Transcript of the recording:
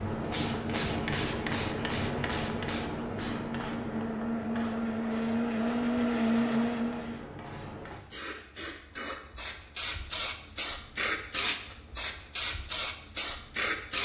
(no speech)